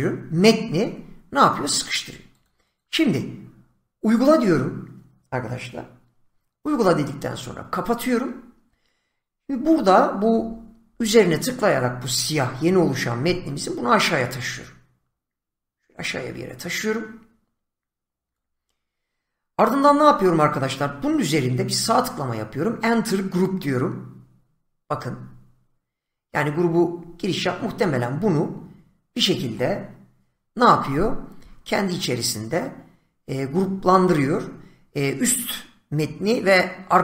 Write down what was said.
metni ne yapıyor? Sıkıştırıyor. Şimdi uygula diyorum arkadaşlar. Uygula dedikten sonra kapatıyorum. Şimdi burada bu üzerine tıklayarak bu siyah yeni oluşan metnimizin bunu aşağıya taşıyorum. Aşağıya bir yere taşıyorum. Ardından ne yapıyorum arkadaşlar? Bunun üzerinde bir sağ tıklama yapıyorum. Enter Group diyorum. Bakın. Yani grubu giriş yap. Muhtemelen bunu bir şekilde ne yapıyor? Kendi içerisinde gruplandırıyor. Üst metni ve